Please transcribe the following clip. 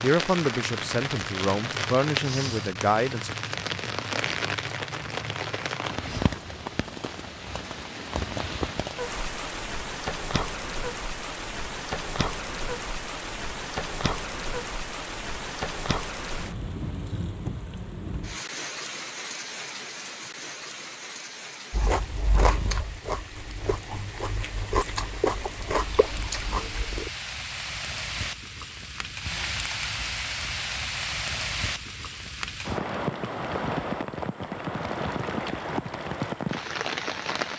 Hereupon the bishop sent him to Rome, furnishing him with a guide and support.